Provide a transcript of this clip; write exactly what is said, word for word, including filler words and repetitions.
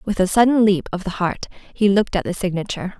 With a sudden leap of the heart, he looked at the signature.